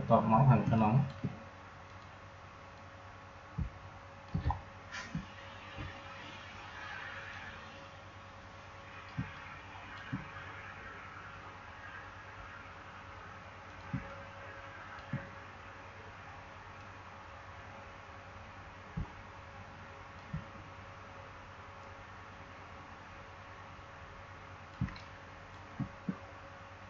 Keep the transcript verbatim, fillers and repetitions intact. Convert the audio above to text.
Tọt máu thành cho nóng.